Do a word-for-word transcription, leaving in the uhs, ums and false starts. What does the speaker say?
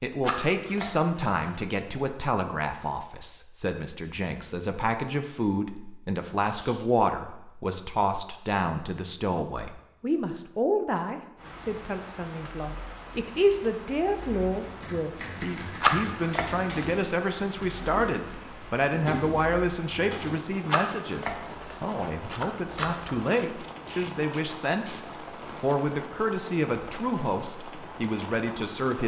"It will take you some time to get to a telegraph office," said Mister Jenks as a package of food and a flask of water was tossed down to the stowaway. "We must all die," said Tulip-Sunning-Claws. "It is the dear Lord's will." He, he's been trying to get us ever since we started, but I didn't have the wireless in shape to receive messages. Oh, I hope it's not too late. Is they wish sent? For with the courtesy of a true host, he was ready to serve his